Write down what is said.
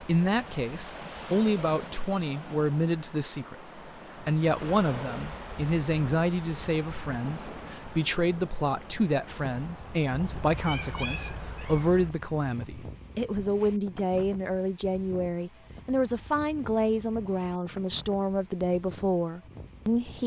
In that case, only about 20 were admitted to the secret, and yet one of them, in his anxiety to save a friend, betrayed the plot to that friend, and, by consequence, averted the calamity. It was a windy day in early January, and there was a fine glaze on the ground from a storm of the day before.